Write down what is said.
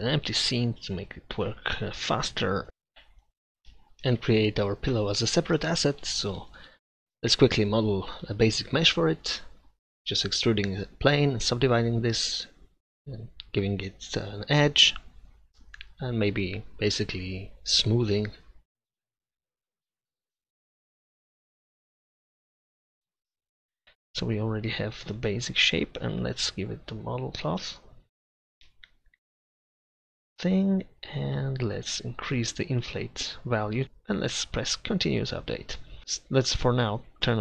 an empty scene to make it work faster and create our pillow as a separate asset. So let's quickly model a basic mesh for it, just extruding the plane, subdividing this, and giving it an edge, and maybe basically smoothing. So we already have the basic shape, and let's give it the model cloth thing, and let's increase the inflate value, and let's press continuous update. Let's for now turn